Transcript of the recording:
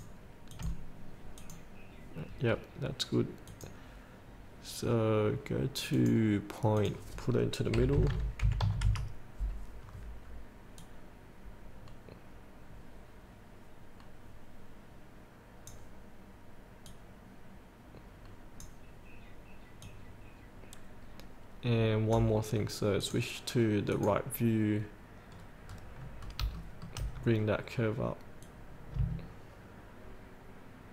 Yep, that's good. So go to point, put it into the middle. And one more thing, so switch to the right view, bring that curve up.